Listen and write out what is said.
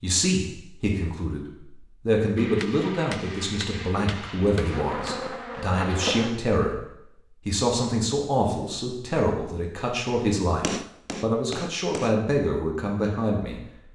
You see, he concluded, there can be but little doubt that this Mr. Blank, whoever he was, died of sheer terror. He saw something so awful, so terrible, that it cut short his life. But I was cut short by a beggar who had come behind me,